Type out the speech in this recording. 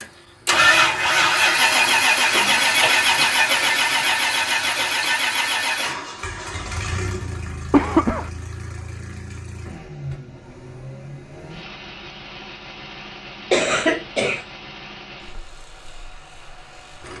(no speech)